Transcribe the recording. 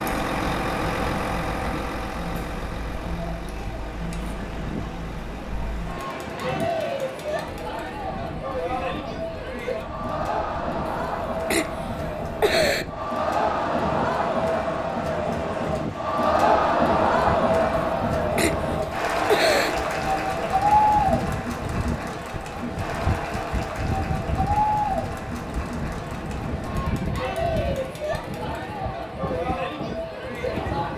(no speech)